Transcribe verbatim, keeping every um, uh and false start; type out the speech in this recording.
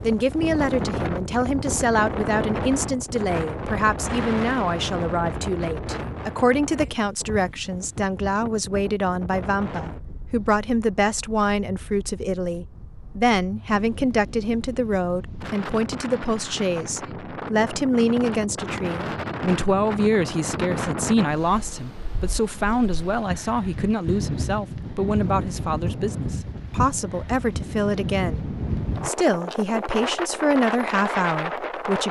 Then give me a letter to him and tell him to sell out without an instant's delay. Perhaps even now I shall arrive too late." According to the Count's directions, Danglars was waited on by Vampa, who brought him the best wine and fruits of Italy. Then, having conducted him to the road and pointed to the post-chaise, left him leaning against a tree. In twelve years he scarce had seen I lost him, but so found as well I saw he could not lose himself, but went about his father's business. Possible ever to fill it again. Still, he had patience for another half hour, which